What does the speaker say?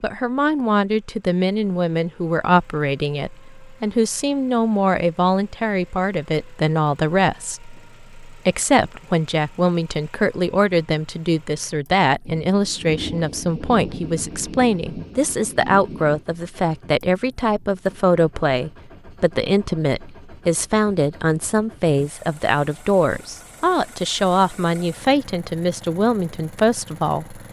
but her mind wandered to the men and women who were operating it, and who seemed no more a voluntary part of it than all the rest. Except when Jack Wilmington curtly ordered them to do this or that in illustration of some point he was explaining. This is the outgrowth of the fact that every type of the photoplay, but the intimate, is founded on some phase of the out-of-doors. I ought to show off my new phaeton to Mr. Wilmington first of all,